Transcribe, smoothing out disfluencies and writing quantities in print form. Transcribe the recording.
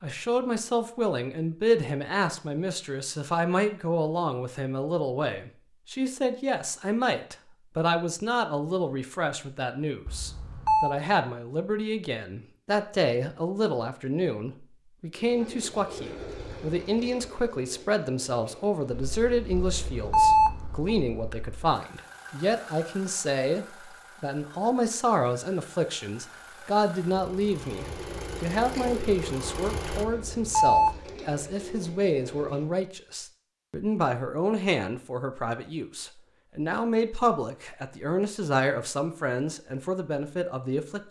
I showed myself willing, and bid him ask my mistress if I might go along with him a little way. She said yes, I might, but I was not a little refreshed with that news, that I had my liberty again. That day, a little after noon, we came to Squawkee, where the Indians quickly spread themselves over the deserted English fields, gleaning what they could find. Yet I can say that in all my sorrows and afflictions, God did not leave me to have my impatience work towards himself as if his ways were unrighteous, written by her own hand for her private use, and now made public at the earnest desire of some friends and for the benefit of the afflicted.